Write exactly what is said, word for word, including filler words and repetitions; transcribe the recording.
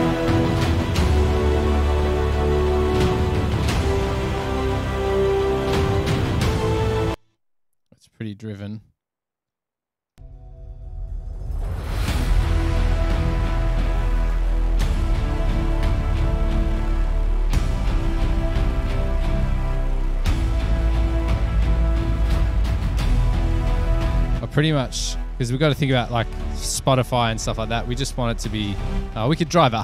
It's pretty driven. Pretty much, because we've got to think about like Spotify and stuff like that. We just want it to be, uh, we could drive at